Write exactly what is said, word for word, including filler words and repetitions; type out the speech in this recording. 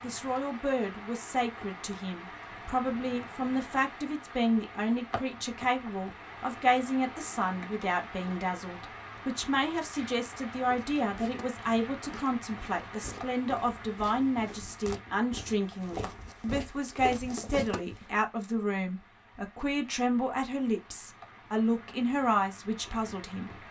This royal bird was sacred to him, probably from the fact of its being the only creature capable of gazing at the sun without being dazzled, which may have suggested the idea that it was able to contemplate the splendour of divine majesty unshrinkingly. Elizabeth was gazing steadily out of the room, a queer tremble at her lips, a look in her eyes which puzzled him.